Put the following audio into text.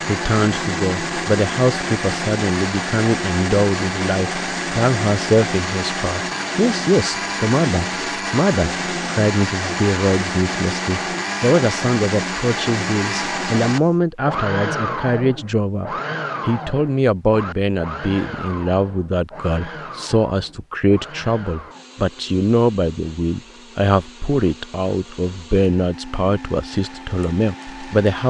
returned to go, but the housekeeper suddenly becoming endowed with life, flung herself in his path. Yes, the mother, cried Mrs. Gilroy breathlessly. There was a sound of approaching wheels, and a moment afterwards a carriage drove up. He told me about Bernard being in love with that girl so as to create trouble. But you know, by the will, I have put it out of Bernard's power to assist Ptolemy. But the